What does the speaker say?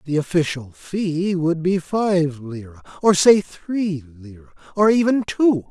the official fee would be 5 lire, or say 3 lire, or even 2.